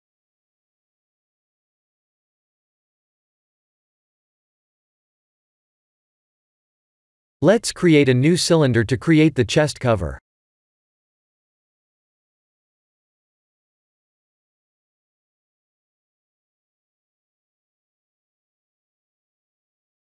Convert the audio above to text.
Let's create a new cylinder to create the chest cover.